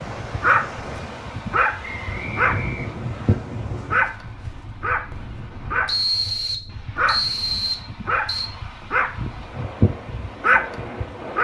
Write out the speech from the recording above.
(no speech)